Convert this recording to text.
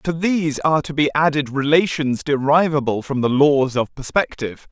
To these are to be added relations derivable from the laws of perspective,